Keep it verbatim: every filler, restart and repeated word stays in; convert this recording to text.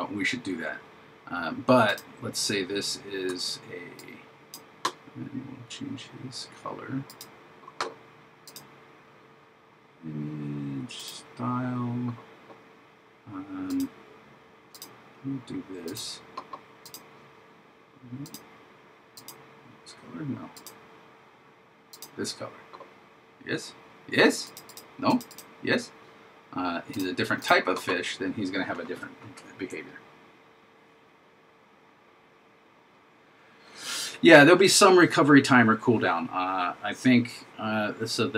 we should do that. Um, but let's say this is a, and we'll change his color. Image style. Um, we'll do this. This color? No. This color. Yes? Yes? No? Yes? Uh, he's a different type of fish, then he's going to have a different behavior. Yeah, there'll be some recovery time or cooldown. Uh, I think uh, so.